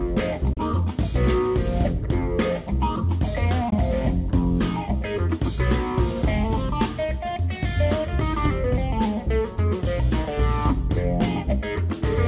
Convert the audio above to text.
(no speech)